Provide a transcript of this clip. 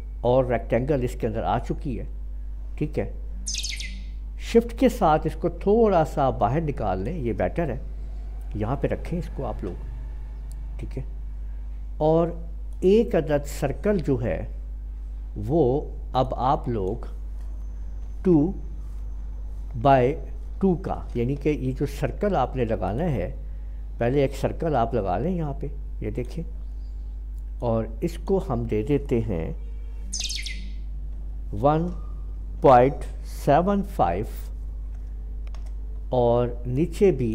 और रेक्टेंगल इसके अंदर आ चुकी है। ठीक है, शिफ्ट के साथ इसको थोड़ा सा बाहर निकाल लें, ये बेटर है। यहाँ पे रखें इसको आप लोग। ठीक है, और एक अदद सर्कल जो है वो अब आप लोग 2x2 का, यानी कि ये जो सर्कल आपने लगाना है, पहले एक सर्कल आप लगा लें यहाँ पे, ये देखें, और इसको हम दे देते हैं 1.75 और नीचे भी